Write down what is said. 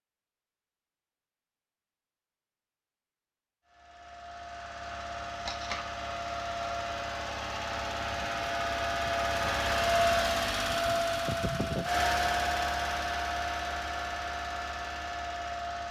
(no speech)